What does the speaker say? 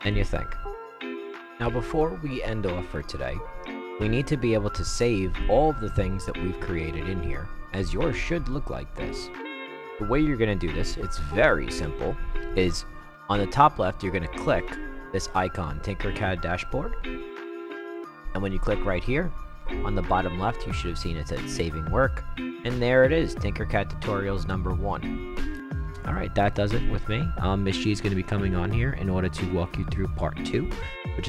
than you think. Now before we end off for today, we need to be able to save all of the things that we've created in here, as yours should look like this. The way you're going to do this, it's very simple, is on the top left you're going to click this icon, Tinkercad Dashboard, and when you click right here, on the bottom left you should have seen it said Saving Work, and there it is, Tinkercad Tutorials number 1. Alright, that does it with me. Miss G is going to be coming on here in order to walk you through part 2, which